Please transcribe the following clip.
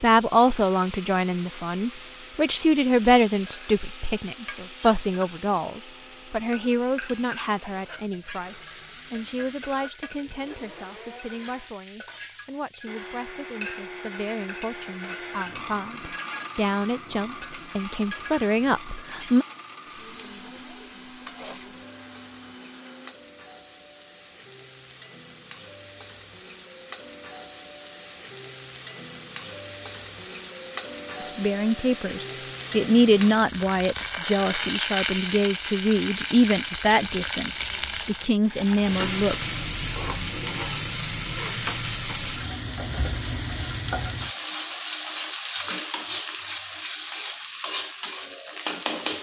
Fab also longed to join in the fun, which suited her better than stupid picnics or fussing over dolls, but her heroes would not have her at any price, and she was obliged to content herself with sitting by Thorny and watching with breathless interest the varying fortunes of "outside." Down it jumped and came fluttering up. Bearing papers. It needed not Wyatt's jealousy-sharpened gaze to read, even at that distance, the king's enamored looks.